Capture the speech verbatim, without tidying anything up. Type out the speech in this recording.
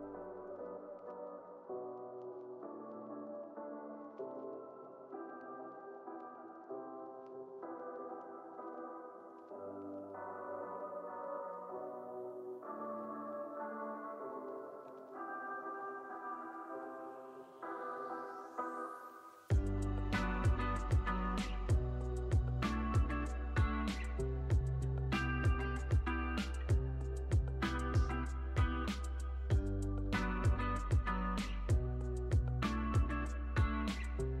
(no speech)